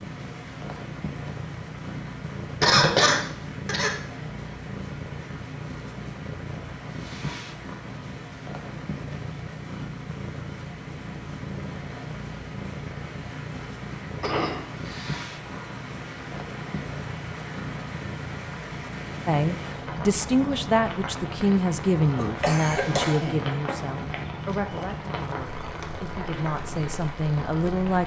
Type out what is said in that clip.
Distinguish that which the king has given you from that which you have given yourself. Or recollect, however, if he did not say something a little like